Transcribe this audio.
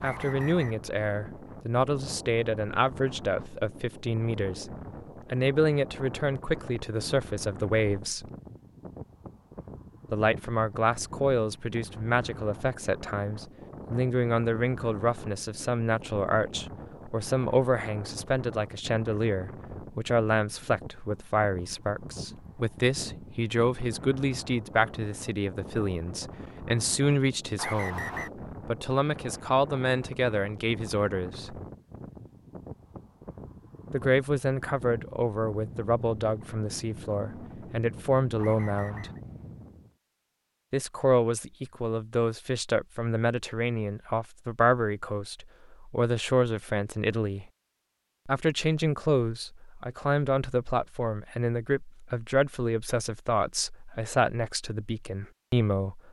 After renewing its air, the Nautilus stayed at an average depth of 15 meters, enabling it to return quickly to the surface of the waves. The light from our glass coils produced magical effects at times, lingering on the wrinkled roughness of some natural arch, or some overhang suspended like a chandelier, which our lamps flecked with fiery sparks. With this, he drove his goodly steeds back to the city of the Pylians, and soon reached his home. But Telemachus called the men together and gave his orders. The grave was then covered over with the rubble dug from the seafloor, and it formed a low mound. This coral was the equal of those fished up from the Mediterranean off the Barbary coast, or the shores of France and Italy. After changing clothes, I climbed onto the platform, and in the grip of dreadfully obsessive thoughts, I sat next to the beacon. Nemo,